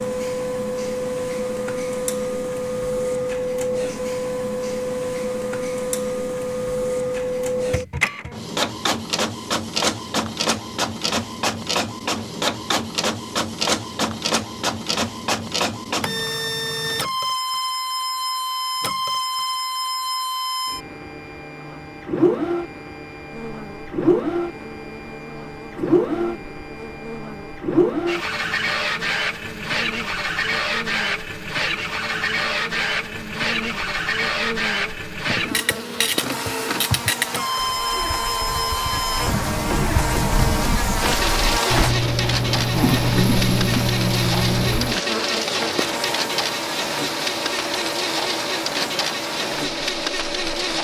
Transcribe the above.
(no speech)